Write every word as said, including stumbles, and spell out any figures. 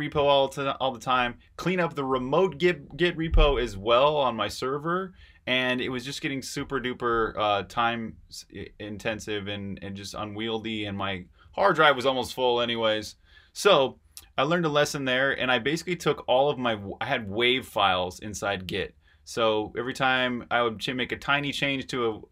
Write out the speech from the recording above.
repo all, to, all the time, clean up the remote Git, Git repo as well on my server, and it was just getting super duper uh, time intensive and, and just unwieldy, and my hard drive was almost full anyways. So I learned a lesson there, and I basically took all of my, I had WAV files inside Git. So every time I would make a tiny change to